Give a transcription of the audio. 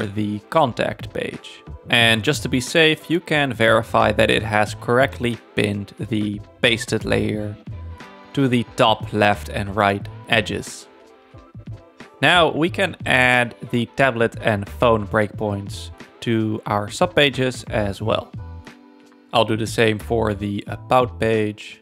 the contact page. And just to be safe, you can verify that it has correctly pinned the pasted layer to the top left and right edges. Now we can add the tablet and phone breakpoints to our subpages as well. I'll do the same for the About page